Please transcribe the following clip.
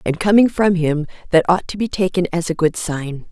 and coming from him that ought to be taken as a good sign.